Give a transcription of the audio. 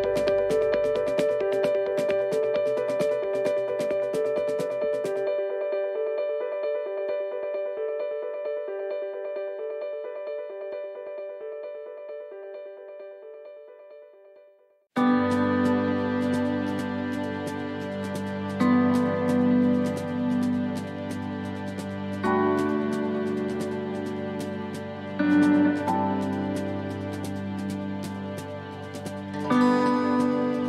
(no speech)